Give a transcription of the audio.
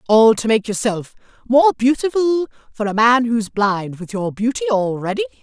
all to make yourself more beautiful for a man who's blind with your beauty already?